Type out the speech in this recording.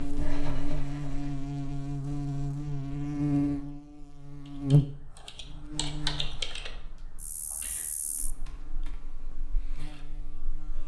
(no speech)